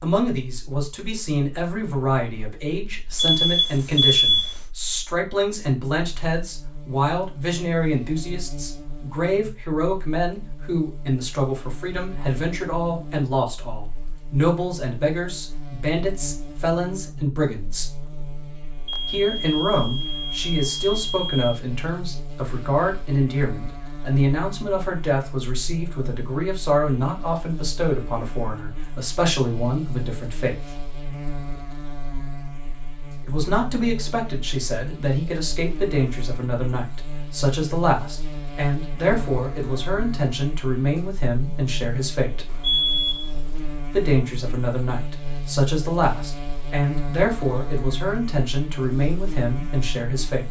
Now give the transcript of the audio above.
Among these was to be seen every variety of age, sentiment, and condition, striplings and blanched heads, wild, visionary enthusiasts, grave, heroic men who, in the struggle for freedom, had ventured all and lost all, nobles and beggars, bandits, felons, and brigands. Here, in Rome, she is still spoken of in terms of regard and endearment, and the announcement of her death was received with a degree of sorrow not often bestowed upon a foreigner, especially one of a different faith. It was not to be expected, she said, that he could escape the dangers of another night, such as the last, and, therefore, it was her intention to remain with him and share his fate. The dangers of another night, such as the last, and, therefore, it was her intention to remain with him and share his fate.